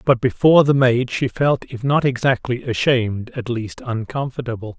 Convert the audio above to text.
But before the maid she felt, if not exactly ashamed, at least uncomfortable.